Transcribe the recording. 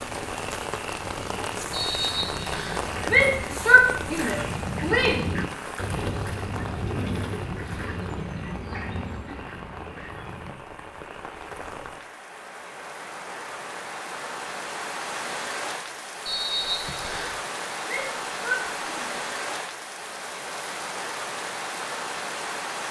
(no speech)